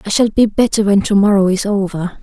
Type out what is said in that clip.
I shall be better when tomorrow is over.